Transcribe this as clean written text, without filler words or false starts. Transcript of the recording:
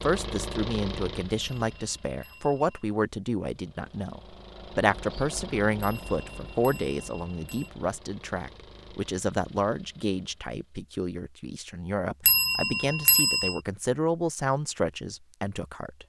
First, this threw me into a condition like despair, for what we were to do I did not know. But after persevering on foot for 4 days along the deep rusted track, which is of that large gauge type peculiar to Eastern Europe, I began to see that there were considerable sound stretches, and took heart.